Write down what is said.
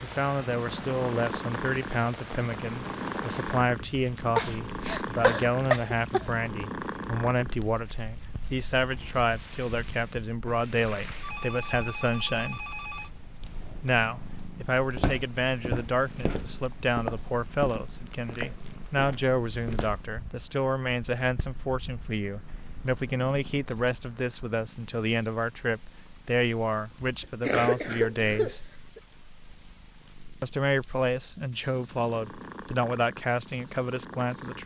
We found that there were still left some 30 pounds of pemmican, a supply of tea and coffee, about 1.5 gallons of brandy, and 1 empty water tank. These savage tribes killed their captives in broad daylight. They must have the sunshine. Now, if I were to take advantage of the darkness to slip down to the poor fellows, said Kennedy. Now, Joe, resumed the doctor, there still remains a handsome fortune for you, and if we can only keep the rest of this with us until the end of our trip, there you are, rich for the balance of your days. Customary place, and Joe followed, but not without casting a covetous glance at the